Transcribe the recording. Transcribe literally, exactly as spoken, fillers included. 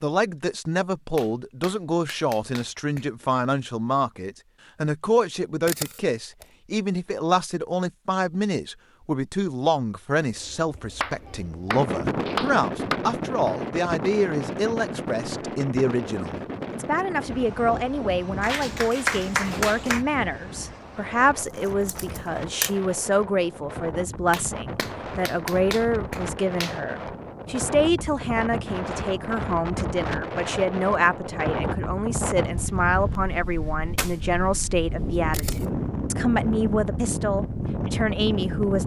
The leg that's never pulled doesn't go short in a stringent financial market, and a courtship without a kiss, even if it lasted only five minutes, would be too long for any self-respecting lover. Perhaps, after all, the idea is ill-expressed in the original. It's bad enough to be a girl anyway when I like boys' games and work and manners. Perhaps it was because she was so grateful for this blessing that a greater was given her. She stayed till Hannah came to take her home to dinner, but she had no appetite and could only sit and smile upon everyone in a general state of beatitude. "Come at me with a pistol," returned Amy, who was